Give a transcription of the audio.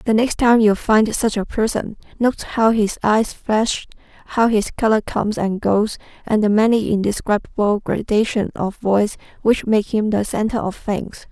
The next time you find such a person, note how his eyes flash, how his color comes and goes, and the many indescribable gradations of voice which make him the center of things.